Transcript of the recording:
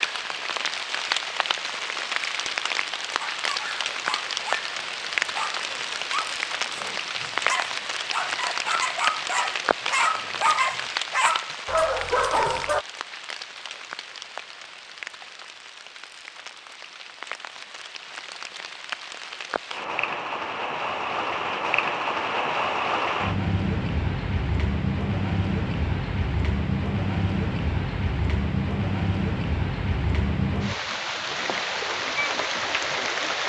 (no speech)